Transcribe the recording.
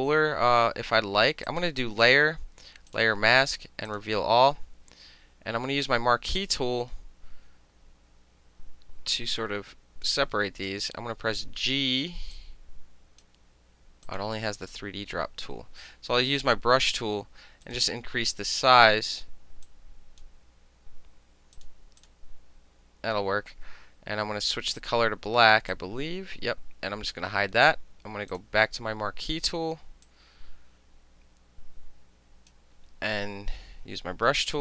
if I'd like. I'm going to do layer mask, and reveal all. And I'm going to use my marquee tool to sort of separate these. I'm going to press G. Oh, it only has the 3D drop tool. So I'll use my brush tool and just increase the size. That'll work. And I'm going to switch the color to black, I believe. Yep. And I'm just going to hide that. I'm going to go back to my marquee tool and use my brush tool.